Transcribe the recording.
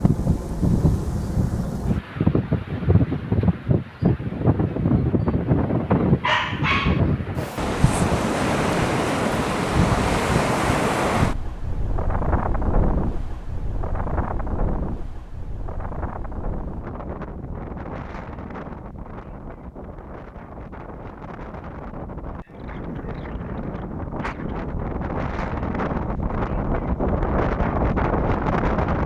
(no speech)